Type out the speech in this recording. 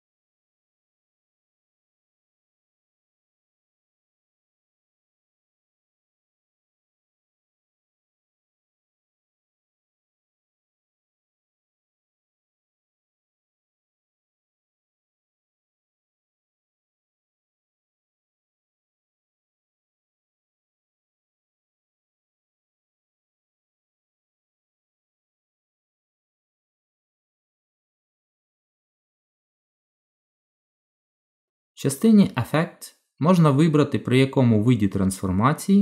В частині Effect можна вибрати, при якому виді трансформації